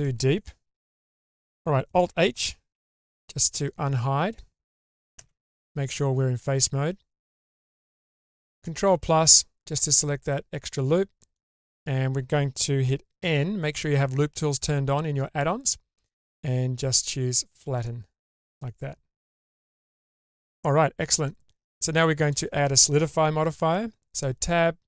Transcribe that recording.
Too deep. All right, Alt-H, just to unhide. Make sure we're in face mode. Control+, just to select that extra loop. And we're going to hit N. Make sure you have loop tools turned on in your add-ons. And just choose flatten, like that. All right, excellent. So now we're going to add a solidify modifier. So tab,